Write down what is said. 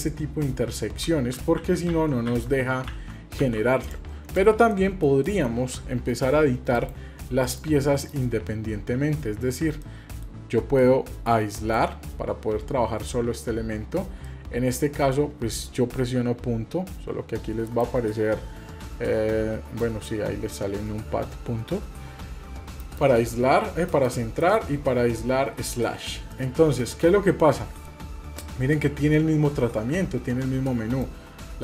este tipo de intersecciones, porque si no, no nos deja generarlo. Pero también podríamos empezar a editar las piezas independientemente, es decir, yo puedo aislar para poder trabajar solo este elemento. En este caso, pues yo presiono punto, solo que aquí les va a aparecer, bueno, sí, ahí les sale en un pad punto, para aislar, para centrar y para aislar slash. Entonces, ¿qué es lo que pasa? Miren que tiene el mismo tratamiento, tiene el mismo menú.